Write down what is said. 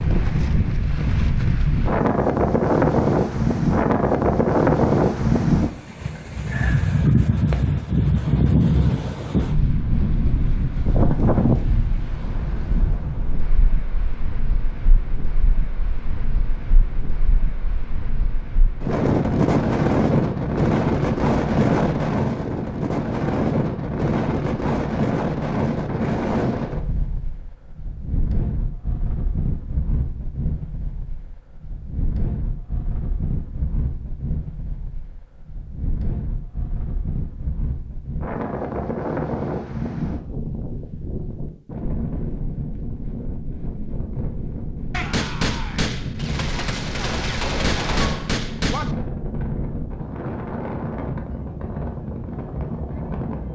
(no speech)